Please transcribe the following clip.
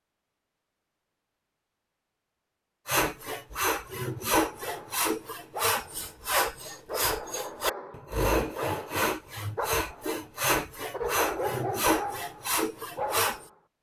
(no speech)